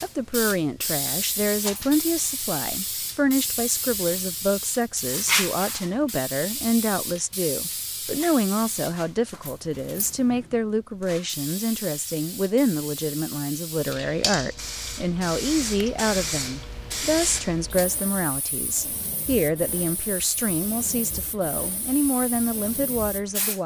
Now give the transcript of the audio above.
Of the prurient trash there is a plenteous supply, furnished by scribblers of both sexes who ought to know better and doubtless do, but knowing also how difficult it is to make their lucubrations interesting within the legitimate lines of literary art, and how easy out of them. Thus transgress the moralities, fear that the impure stream will cease to flow, any more than the limpid waters of the